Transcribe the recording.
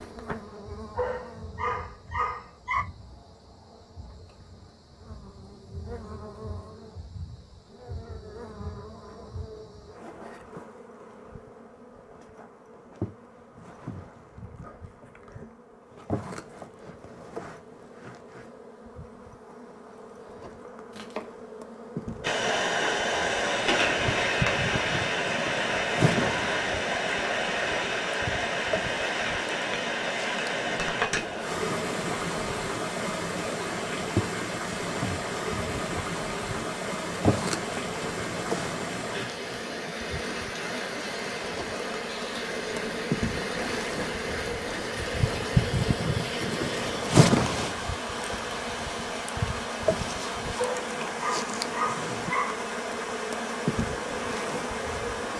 (no speech)